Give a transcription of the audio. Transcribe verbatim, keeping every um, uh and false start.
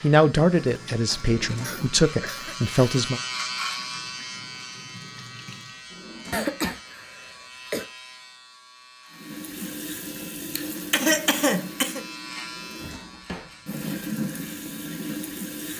He now darted it at his patron, who took it and felt his mouth.